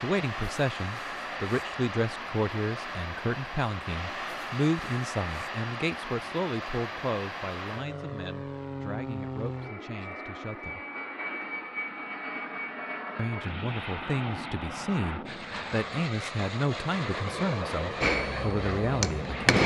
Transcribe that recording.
The waiting procession, the richly dressed courtiers and curtained palanquin, moved inside, and the gates were slowly pulled closed by lines of men dragging at ropes and chains to shut them. Strange and wonderful things to be seen, that Amos had no time to concern himself over the reality of the case.